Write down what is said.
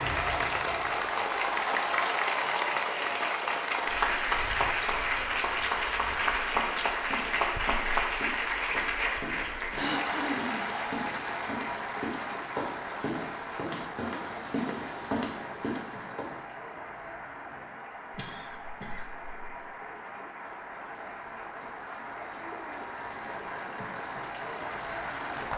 (no speech)